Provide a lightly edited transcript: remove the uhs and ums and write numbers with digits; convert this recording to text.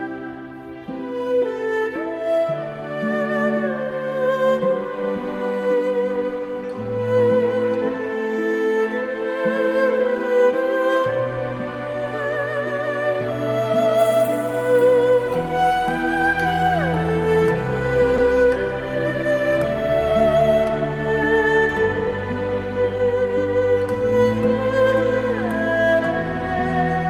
(no speech)